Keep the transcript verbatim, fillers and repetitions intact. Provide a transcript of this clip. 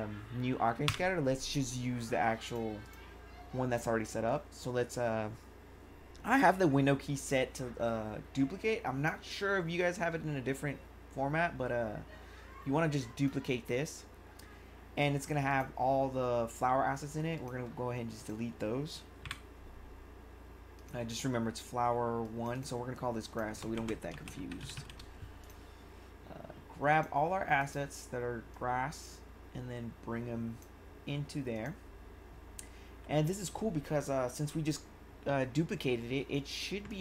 um, new Arcane Scatter, let's just use the actual one that's already set up. So let's, uh, I have the window key set to uh, duplicate. I'm not sure if you guys have it in a different format, but uh, you want to just duplicate this. And it's going to have all the flower assets in it. We're going to go ahead and just delete those. Uh, just remember it's flower one, so we're going to call this grass so we don't get that confused. Uh, grab all our assets that are grass and then bring them into there. And this is cool because uh, since we just uh, duplicated it, it should be